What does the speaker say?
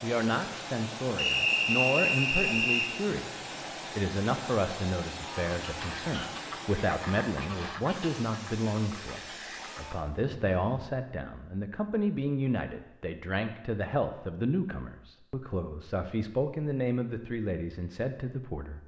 We are not censorious, nor impertinently curious. It is enough for us to notice affairs that concern us, without meddling with what does not belong to us. Upon this they all sat down, and the company being united, they drank to the health of the newcomers. At the close, Safie spoke in the name of the three ladies, and said to the porter,